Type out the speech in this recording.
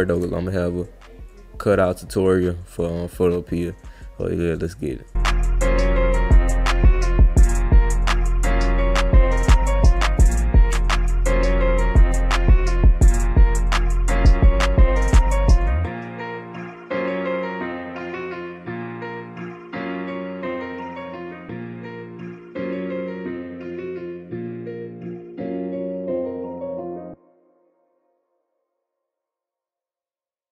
Though we're gonna have a cutout tutorial for Photopea. So yeah, let's get it.